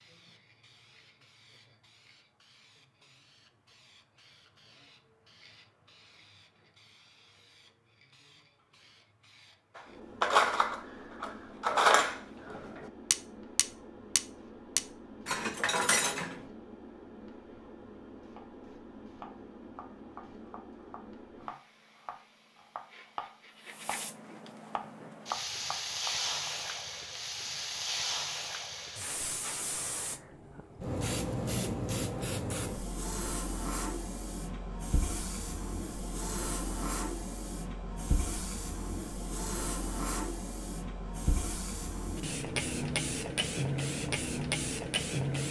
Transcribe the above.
(no speech)